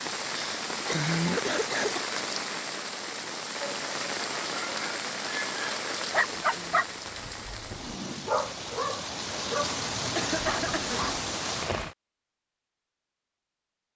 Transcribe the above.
(no speech)